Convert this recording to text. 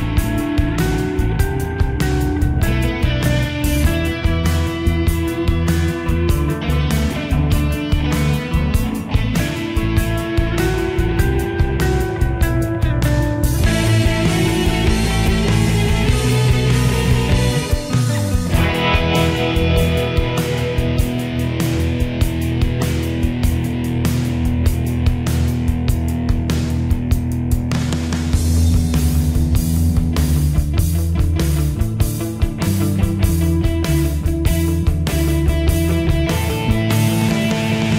(no speech)